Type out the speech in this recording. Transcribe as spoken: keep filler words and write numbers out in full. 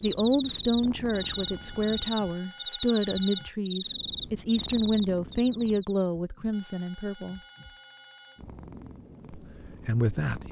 The old stone church with its square tower stood amid trees, its eastern window faintly aglow with crimson and purple. And with that,